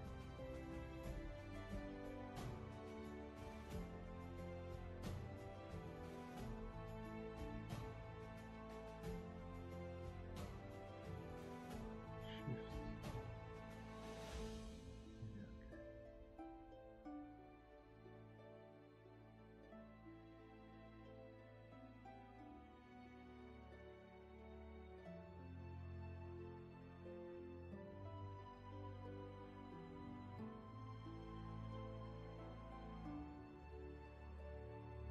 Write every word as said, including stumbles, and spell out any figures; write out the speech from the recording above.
(no speech)